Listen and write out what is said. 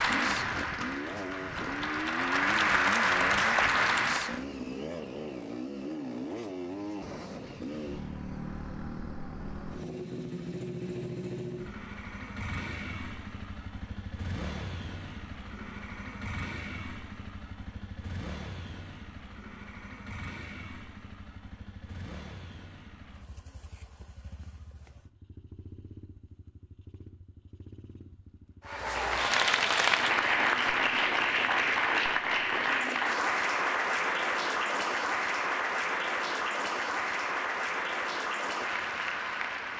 (no speech)